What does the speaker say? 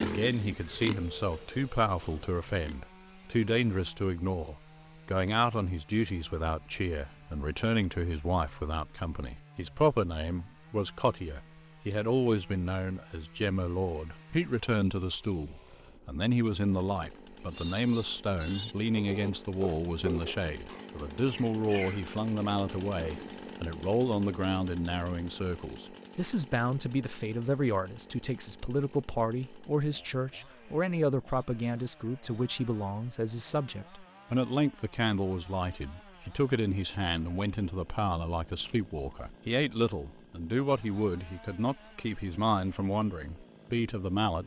Again he could see himself too powerful to offend, too dangerous to ignore, going out on his duties without cheer, and returning to his wife without company. His proper name was Cottier. He had always been known as Jem y Lord. Pete returned to the stool, and then he was in the light, but the nameless stone leaning against the wall was in the shade. With a dismal roar he flung the mallet away, and it rolled on the ground in narrowing circles. This is bound to be the fate of every artist who takes his political party, or his church, or any other propagandist group to which he belongs as his subject. When at length the candle was lighted, he took it in his hand and went into the parlour like a sleepwalker. He ate little, and do what he would, he could not keep his mind from wandering. Beat of the mallet